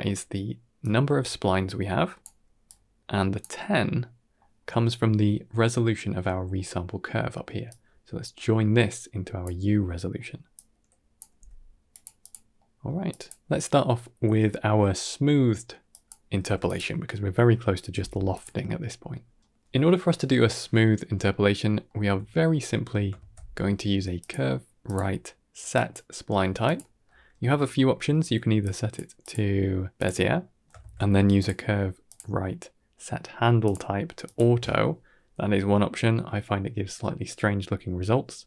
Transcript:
is the number of splines we have, and the 10 comes from the resolution of our resample curve up here. So let's join this into our U resolution. All right, let's start off with our smoothed interpolation because we're very close to just lofting at this point. In order for us to do a smooth interpolation, we are very simply going to use a curve right set spline type. You have a few options. You can either set it to Bezier and then use a curve right set handle type to auto. That is one option. I find it gives slightly strange looking results.